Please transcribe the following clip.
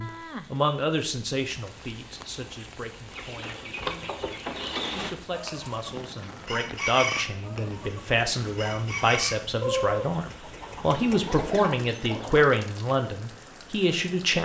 Among other sensational feats, such as breaking a coin every day, he could flex his muscles and break a dog chain that had been fastened around the biceps of his right arm. While he was performing at the Aquarium in London, he issued a challenge